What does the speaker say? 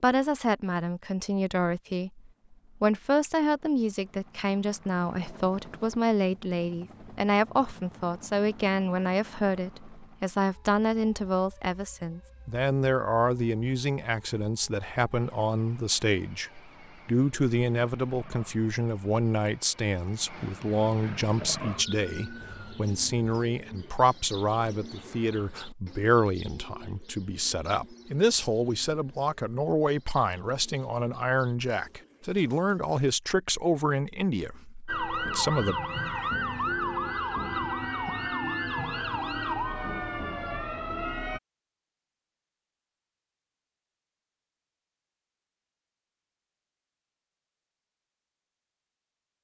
But as I said, madam, continued Dorothy, when first I heard the music that came just now, I thought it was my late lady's, and I have often thought so again when I have heard it, as I have done at intervals ever since. Then there are the amusing accidents that happen on the stage, due to the inevitable confusion of one-night stands with long jumps each day, when scenery and props arrive at the theater barely in time to be set up. In this hole we set a block of Norway pine resting on an iron jack. Said he'd learned all his tricks over in India. But some of the